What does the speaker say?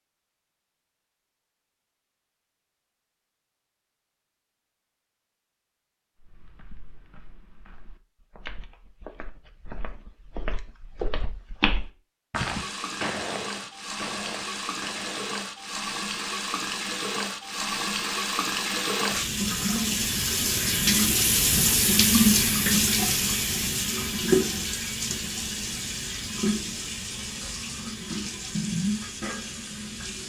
(no speech)